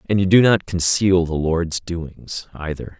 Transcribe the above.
And you do not conceal the Lord's doings either.